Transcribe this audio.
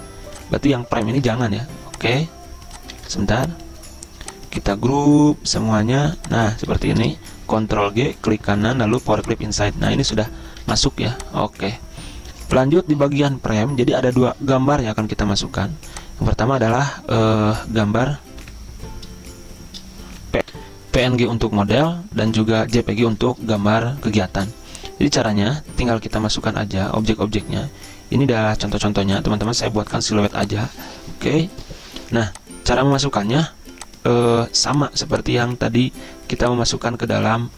Berarti yang prime ini jangan ya. Oke, sebentar, kita grup semuanya. Nah seperti ini, Ctrl G, klik kanan, lalu power clip inside. Nah ini sudah masuk ya. Oke, lanjut di bagian frame. Jadi ada dua gambar yang akan kita masukkan. Yang pertama adalah gambar PNG untuk model dan juga JPG untuk gambar kegiatan. Jadi caranya tinggal kita masukkan aja objek-objeknya. Ini adalah contoh-contohnya, teman-teman, saya buatkan siluet aja. Oke. Nah, cara memasukkannya sama seperti yang tadi kita memasukkan ke dalam